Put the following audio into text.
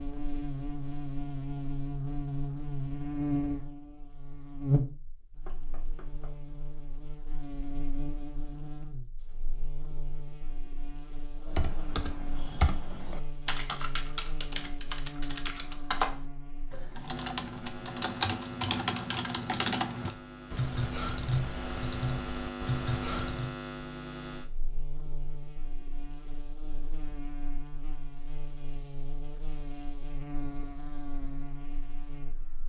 (no speech)